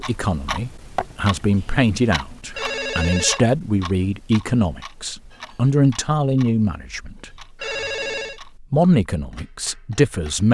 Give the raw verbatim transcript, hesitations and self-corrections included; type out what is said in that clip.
economy has been painted out, and instead we read economics under entirely new management. Modern economics differs